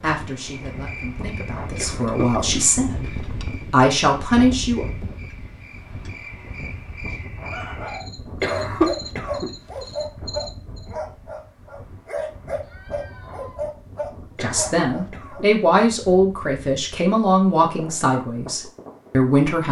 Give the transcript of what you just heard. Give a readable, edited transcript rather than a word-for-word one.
After she had let them think about this for a while, she said, "I shall punish you." Just then, a wise old crayfish came along walking sideways. Their winter